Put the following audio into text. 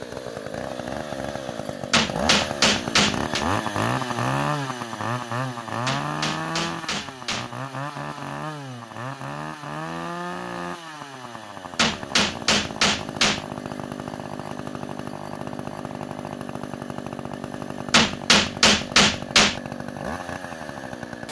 (no speech)